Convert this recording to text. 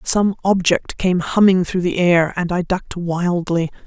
Some object came humming through the air, and I ducked wildly.